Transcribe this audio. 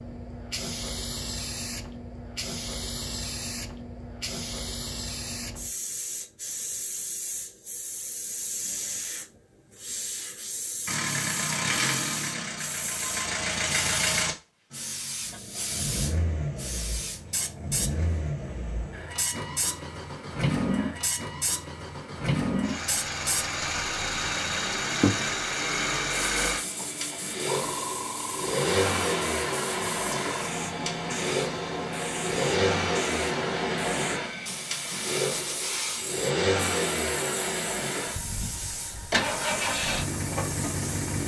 (no speech)